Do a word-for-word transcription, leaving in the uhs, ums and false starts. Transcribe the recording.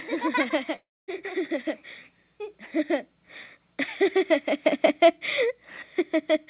(no speech)